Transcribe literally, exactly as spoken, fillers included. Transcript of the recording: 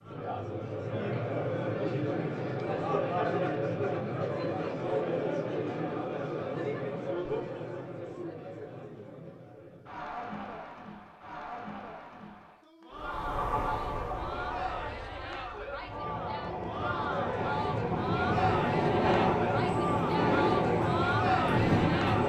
(no speech)